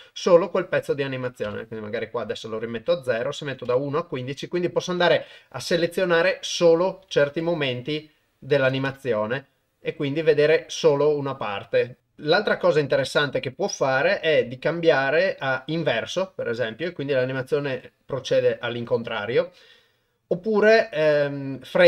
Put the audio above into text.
solo quel pezzo di animazione. Quindi magari qua adesso lo rimetto a 0, se metto da 1 a 15, quindi posso andare a selezionare solo certi momenti dell'animazione e quindi vedere solo una parte. L'altra cosa interessante che può fare è di cambiare a inverso, per esempio, e quindi l'animazione procede all'incontrario, oppure frame